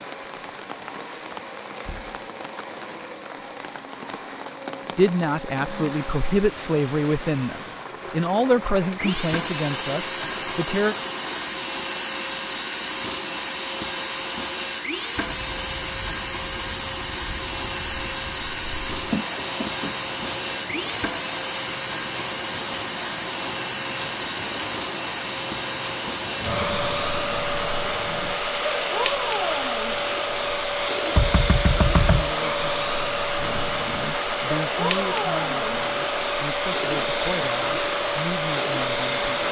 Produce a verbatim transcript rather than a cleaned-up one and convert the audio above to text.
did not absolutely prohibit slavery within them. In all their present complaints against us, the ter-